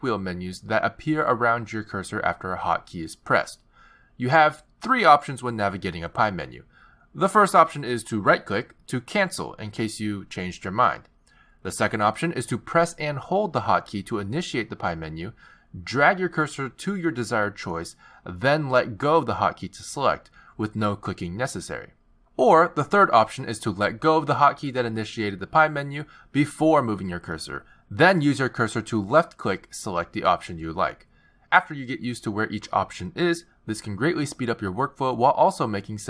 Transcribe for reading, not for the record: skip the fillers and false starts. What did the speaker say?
wheel menus that appear around your cursor after a hotkey is pressed. You have 3 options when navigating a Pi menu. The first option is to right-click to cancel in case you changed your mind. The second option is to press and hold the hotkey to initiate the Pi menu, drag your cursor to your desired choice, then let go of the hotkey to select, with no clicking necessary. Or the third option is to let go of the hotkey that initiated the Pi menu before moving your cursor, then use your cursor to left-click select the option you like. After you get used to where each option is, this can greatly speed up your workflow while also making sense